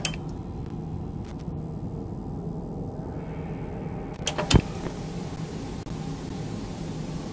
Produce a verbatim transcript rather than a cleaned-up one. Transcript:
(no speech)